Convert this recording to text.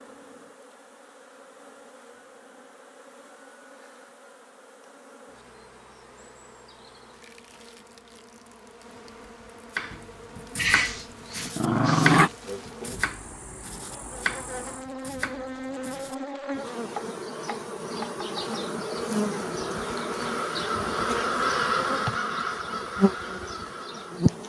(no speech)